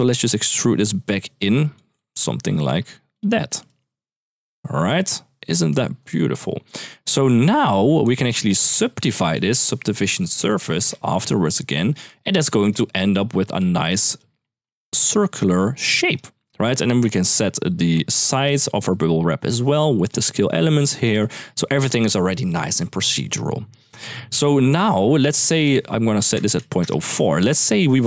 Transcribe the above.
So let's just extrude this back in, something like that. All right, isn't that beautiful? So now we can actually subdivide this subdivision surface afterwards again, and that's going to end up with a nice circular shape. Right, and then we can set the size of our bubble wrap as well with the scale elements here. So everything is already nice and procedural. So now let's say I'm going to set this at 0.04. Let's say we